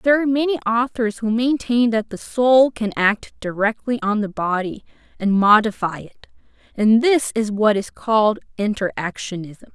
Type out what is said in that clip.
There are many authors who maintain that the soul can act directly on the body and modify it, and this is what is called interactionism.